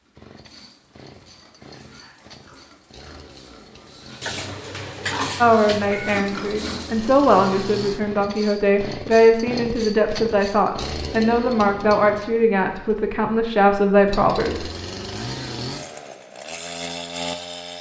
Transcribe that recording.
Our knight-errant greeting, and so well understood, returned Don Quixote, that I have seen into the depths of thy thoughts, and know the mark thou art shooting at with the countless shafts of thy proverbs.